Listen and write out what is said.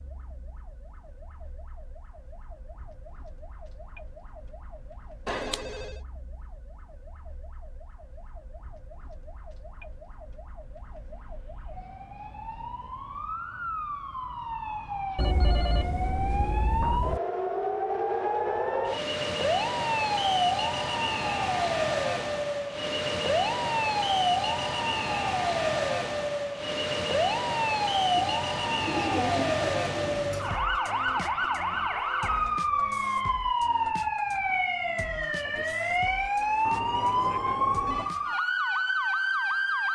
(no speech)